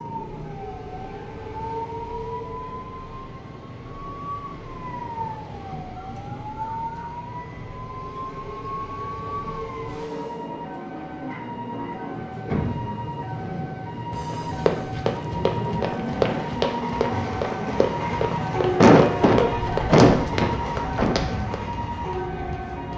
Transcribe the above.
(no speech)